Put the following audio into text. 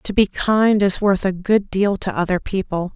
To be kind is worth a good deal to other people.